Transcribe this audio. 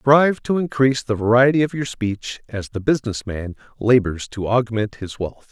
Strive to increase the variety of your speech as the businessman labors to augment his wealth.